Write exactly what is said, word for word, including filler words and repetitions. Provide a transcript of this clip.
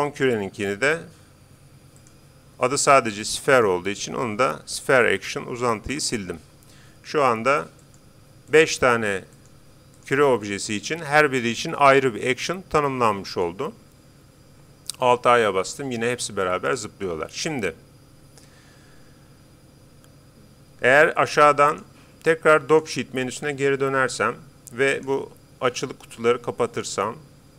Son küreninkini de adı sadece Sphere olduğu için onu da Sphere Action uzantıyı sildim. Şu anda beş tane küre objesi için her biri için ayrı bir action tanımlanmış oldu. Alt A'ya bastım. Yine hepsi beraber zıplıyorlar. Şimdi eğer aşağıdan tekrar Dope Sheet menüsüne geri dönersem ve bu açılı kutuları kapatırsam